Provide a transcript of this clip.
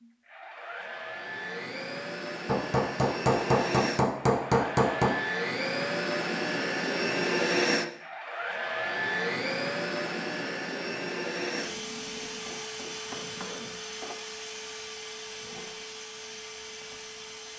(no speech)